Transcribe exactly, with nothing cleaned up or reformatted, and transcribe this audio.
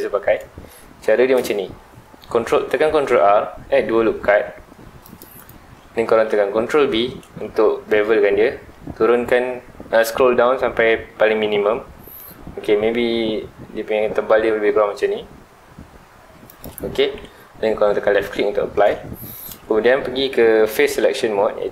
Saya pakai. Cara dia macam ni. Control, tekan Control R, add dua loop cut. Ni korang tekan Control B untuk bevelkan dia. Turunkan, uh, scroll down sampai paling minimum. Okay, maybe dia punya tebal dia lebih kurang macam ni. Okay, dan korang tekan left click untuk apply. Kemudian pergi ke face selection mode.